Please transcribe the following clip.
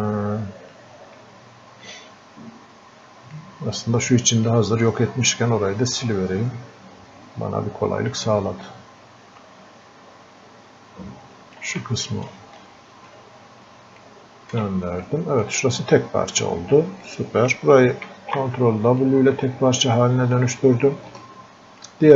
Aslında şu içinde hazır yok etmişken orayı da silivereyim. Bana bir kolaylık sağladı. Şu kısmı gönderdim. Evet, şurası tek parça oldu. Süper. Burayı Ctrl W ile tek parça haline dönüştürdüm.